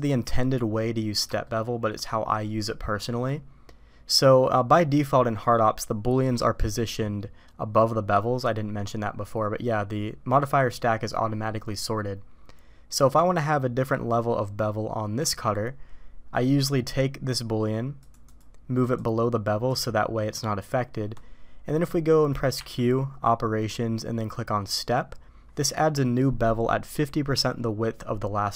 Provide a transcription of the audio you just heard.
the intended way to use step bevel, but it's how I use it personally. So by default in hardops, the booleans are positioned above the bevels. I didn't mention that before, but yeah, the modifier stack is automatically sorted. So if I want to have a different level of bevel on this cutter, I usually take this boolean, move it below the bevel so that way it's not affected, and then if we go and press Q, operations, and then click on step, this adds a new bevel at 50% the width of the last